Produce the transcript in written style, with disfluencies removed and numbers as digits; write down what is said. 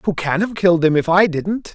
Who can have killed him if I didn't?